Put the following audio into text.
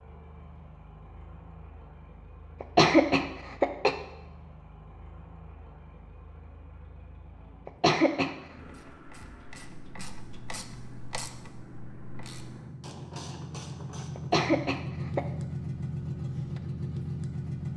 (no speech)